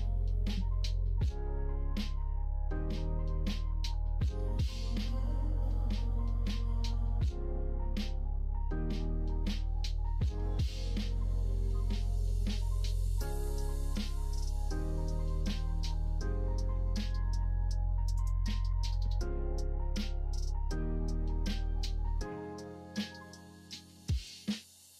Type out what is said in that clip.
(no speech)